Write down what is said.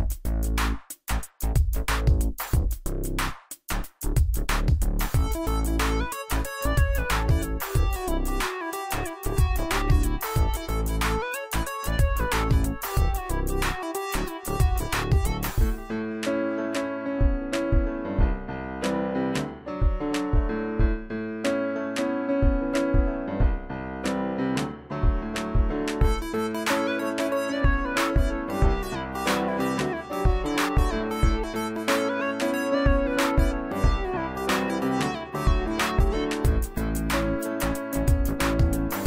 (no speech)